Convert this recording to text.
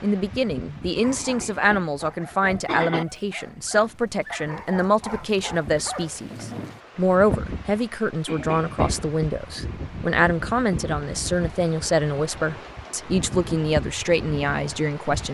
In the beginning, the instincts of animals are confined to alimentation, self-protection, and the multiplication of their species. Moreover, heavy curtains were drawn across the windows. When Adam commented on this, Sir Nathaniel said in a whisper, each looking the other straight in the eyes during questions.